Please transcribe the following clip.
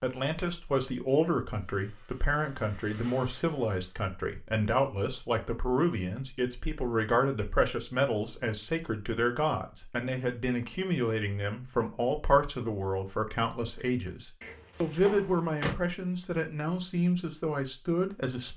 Atlantis was the older country, the parent country, the more civilized country; and doubtless, like the Peruvians, its people regarded the precious metals as sacred to their gods, and they had been accumulating them from all parts of the world for countless ages. So vivid were my impressions that it now seems as though I stood as a